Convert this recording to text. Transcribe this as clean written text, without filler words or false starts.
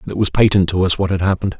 that was patent to us what had happened.